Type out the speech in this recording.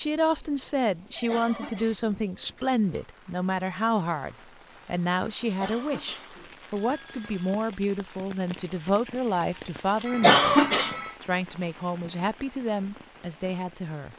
She had often said she wanted to do something splendid, no matter how hard, and now she had her wish, for what could be more beautiful than to devote her life to father and mother, trying to make home as happy to them as they had to her.